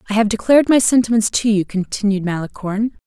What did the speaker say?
I have declared my sentiments to you, continued Malicorne.